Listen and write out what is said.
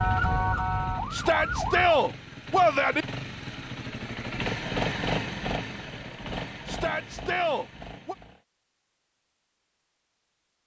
Stand still! Well then... Stand still!